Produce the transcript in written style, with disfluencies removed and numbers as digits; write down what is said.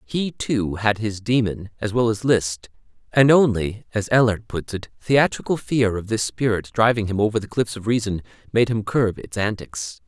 He too had his demon as well as Liszt, and only, as Ehlert puts it, theatrical fear of this spirit driving him over the cliffs of reason made him curb its antics.